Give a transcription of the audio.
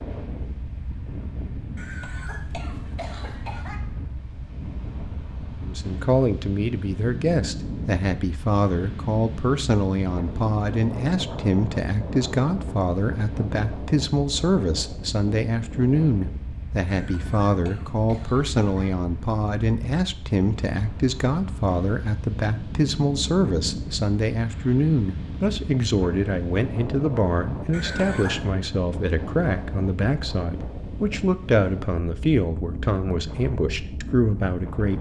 And calling to me to be their guest. The happy father called personally on Pod and asked him to act as godfather at the baptismal service Sunday afternoon. The happy father called personally on Pod and asked him to act as godfather at the baptismal service Sunday afternoon. Thus exhorted, I went into the barn and established myself at a crack on the backside, which looked out upon the field where Tom was ambushed, grew about a great